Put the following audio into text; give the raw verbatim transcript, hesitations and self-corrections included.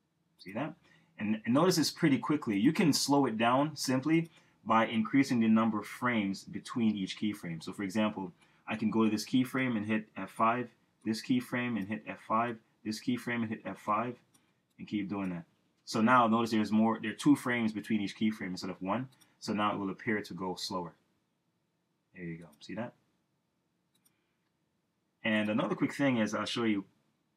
See that? And, and notice this pretty quickly. You can slow it down simply by increasing the number of frames between each keyframe. So for example, I can go to this keyframe and hit F five, this keyframe and hit F five, this keyframe and hit F five, and keep doing that. So now notice there's more, there are two frames between each keyframe instead of one. So now it will appear to go slower. There you go. See that? And another quick thing is I'll show you